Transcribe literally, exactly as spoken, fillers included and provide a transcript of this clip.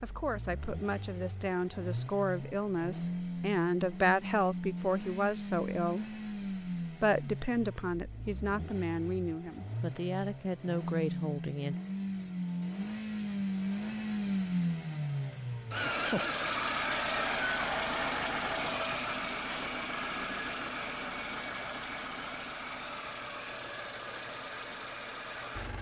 Of course, I put much of this down to the score of illness and of bad health before he was so ill. But depend upon it, he's not the man we knew him. But the attic had no grate holding it.